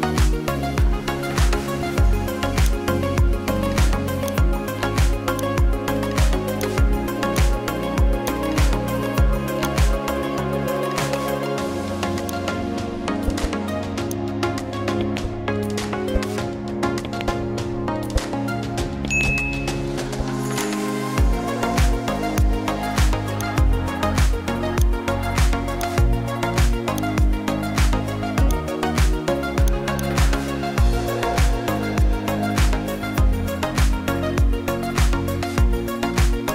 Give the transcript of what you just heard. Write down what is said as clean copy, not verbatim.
(no speech)